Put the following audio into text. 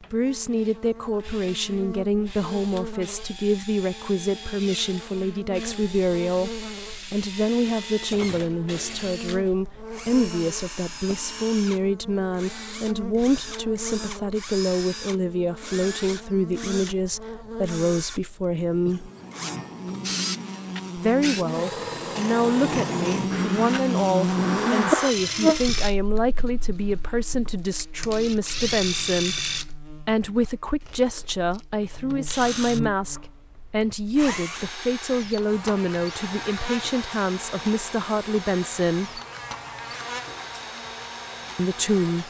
Bruce needed their cooperation in getting the Home Office to give the requisite permission for Lady Dyke's reburial. And then we have the Chamberlain in his turret room, envious of that blissful married man, and warmed to a sympathetic glow with Olivia floating through the images that rose before him. Very well, now look at me, one and all, and say if you think I am likely to be a person to destroy Mr. Benson. And with a quick gesture I threw aside my mask and yielded the fatal yellow domino to the impatient hands of Mr. Hartley Benson. In the tomb.